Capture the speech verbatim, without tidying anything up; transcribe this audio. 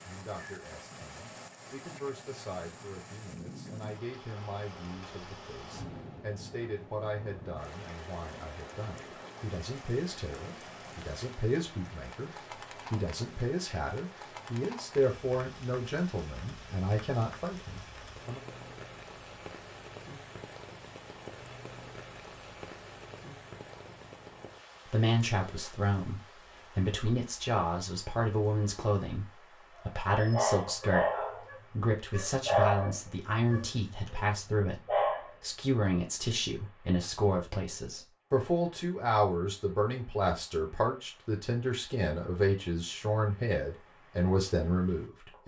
and Doctor S came. We conversed aside for a few minutes, and I gave him my views of the case, and stated what I had done and why I had done it. He doesn't pay his tailor. He doesn't pay his bootmaker. He doesn't pay his hatter. He is, therefore, no gentleman, and I cannot fight him. Come on. The man-trap was thrown, and between its jaws was part of a woman's clothing, a patterned silk skirt, gripped with such violence that the iron teeth had passed through it, skewering its tissue in a score of places. For full two hours the burning plaster parched the tender skin of H's shorn head, and was then removed.